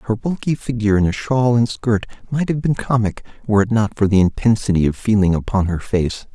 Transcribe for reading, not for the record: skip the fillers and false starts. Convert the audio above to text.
Her bulky figure in a shawl and skirt might have been comic were it not for the intensity of feeling upon her face.